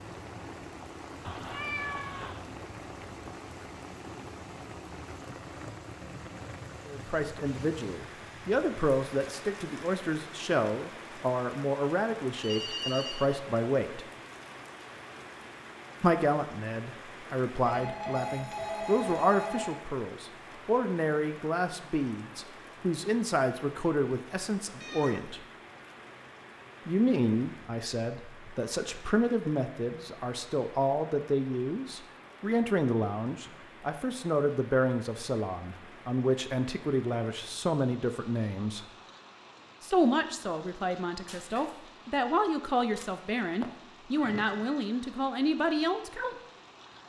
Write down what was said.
Priced individually. The other pearls that stick to the oyster's shell are more erratically shaped and are priced by weight. My gallant Ned, I replied, laughing, those were artificial pearls, ordinary glass beads, whose insides were coated with essence of Orient. You mean, I said, that such primitive methods are still all that they use? Re-entering the lounge, I first noted the bearings of Ceylon, on which antiquity lavished so many different names. So much so, replied Monte Cristo, that while you call yourself Baron, you are not willing to call anybody else Count.